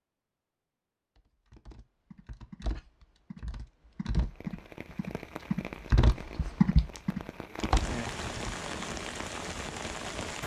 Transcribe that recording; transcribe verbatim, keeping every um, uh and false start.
(no speech)